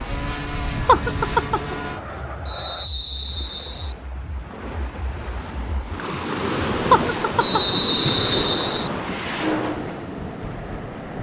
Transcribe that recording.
(no speech)